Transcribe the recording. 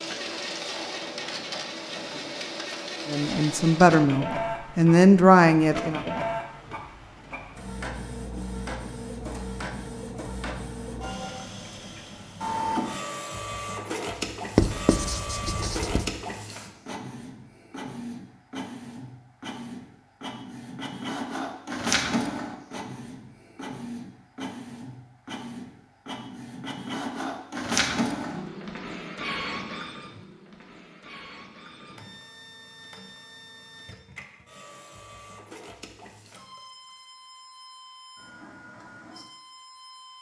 and some buttermilk, and then drying it in a